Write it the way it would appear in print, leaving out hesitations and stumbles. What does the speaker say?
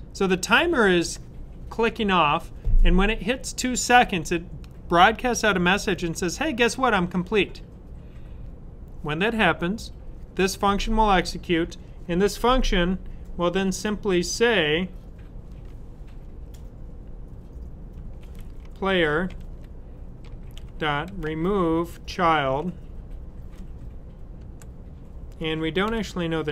So the timer is clicking off, and when it hits 2 seconds, it broadcasts out a message and says, hey, guess what? I'm complete. When that happens, this function will execute, and this function will then simply say, player.remove child, and we don't actually know the